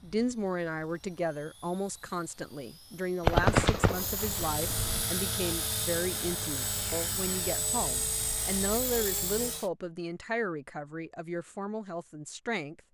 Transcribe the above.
Dinsmore and I were together almost constantly during the last 6 months of his life and became very intimate when you get home. And though there is little hope of the entire recovery of your former health and strength,